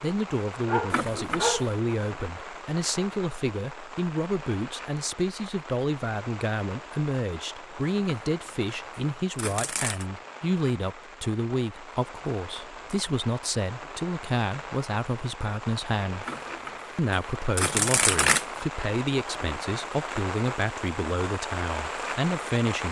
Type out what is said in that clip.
Then the door of the wooden closet was slowly opened, and a singular figure in rubber boots and a species of Dolly Varden garment emerged, bringing a dead fish in his right hand. You lead up to the wig, of course. This was not said till the card was out of his partner's hand. He now proposed a lottery to pay the expenses of building a battery below the tower and of furnishing